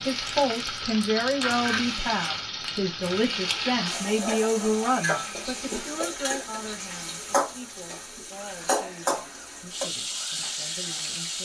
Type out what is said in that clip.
His pulse can very well be passed. His delicious scent may be overrun, but the purebred otterhound is equal to all babies.